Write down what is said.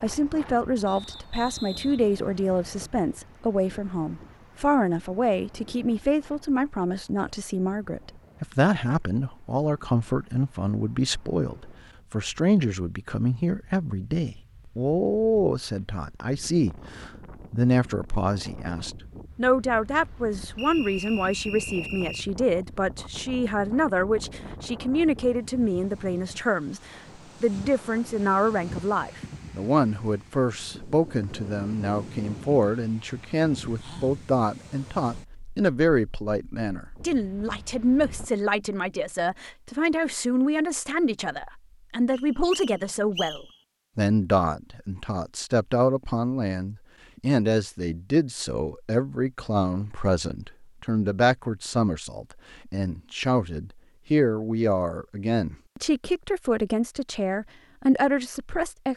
I simply felt resolved to pass my 2 days ordeal of suspense away from home, far enough away to keep me faithful to my promise not to see Margaret. If that happened, all our comfort and fun would be spoiled, for strangers would be coming here every day. "Oh," said Tot, "I see." Then after a pause he asked, "No doubt that was one reason why she received me as she did, but she had another which she communicated to me in the plainest terms, the difference in our rank of life." The one who had first spoken to them now came forward and shook hands with both Dot and Tot in a very polite manner. "Delighted, most delighted, my dear sir, to find how soon we understand each other, and that we pull together so well." Then Dot and Tot stepped out upon land, and as they did so, every clown present turned a backward somersault and shouted, "Here we are again." She kicked her foot against a chair and uttered a suppressed